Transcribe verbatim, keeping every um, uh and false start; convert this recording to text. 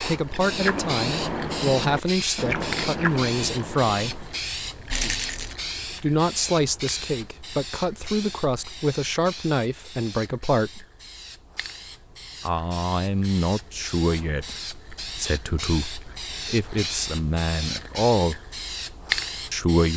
Take a part at a time, roll half an inch thick, cut in rings, and fry. Do not slice this cake, but cut through the crust with a sharp knife and break apart. "I'm not sure yet," said Tutu, "if it's a man at all. Sure